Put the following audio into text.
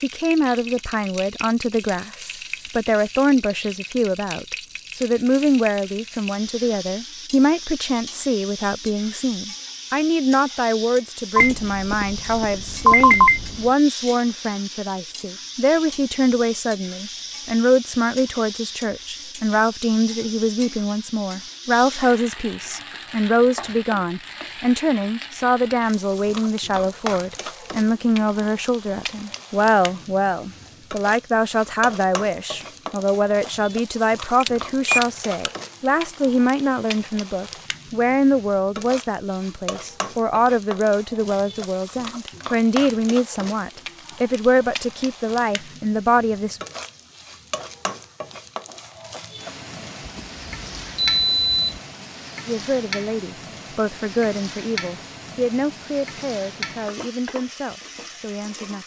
He came out of the pine-wood onto the grass, but there were thorn bushes a few about, so that moving warily from one to the other, he might perchance see without being seen. I need not thy words to bring to my mind how I have slain one sworn friend for thy sake." Therewith he turned away suddenly, and rode smartly towards his church, and Ralph deemed that he was weeping once more. Ralph held his peace, and rose to be gone, and turning, saw the damsel wading the shallow ford, and looking over her shoulder at him. "Well, well, belike thou shalt have thy wish, although whether it shall be to thy profit who shall say?" Lastly, he might not learn from the book where in the world was that lone place, or aught of the road to the Well at the World's End. For indeed we need somewhat, if it were but to keep the life in the body of this he had heard of the lady, both for good and for evil. He had no clear tale to tell even to himself, so he answered nothing.